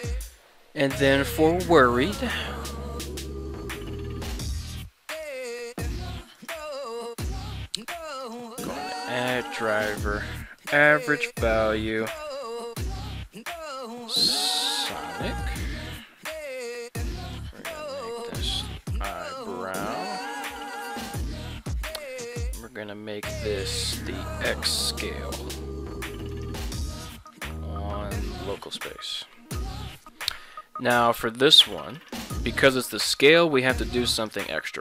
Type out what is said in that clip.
And then for worried, add driver, average value, Sonic. We're gonna make this eyebrow. We're gonna make this the X scale on local space. Now for this one, because it's the scale, we have to do something extra.